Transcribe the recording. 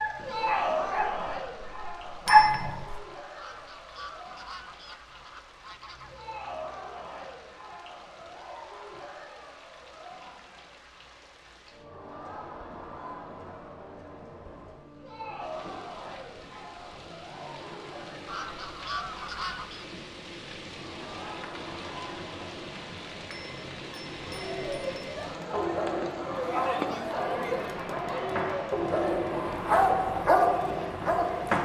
(no speech)